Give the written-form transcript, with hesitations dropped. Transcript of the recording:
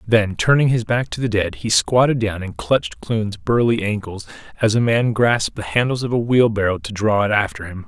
Then, turning his back to the dead, he squatted down and clutched Clune's burly ankles as a man grasps the handles of a wheelbarrow to draw it after him.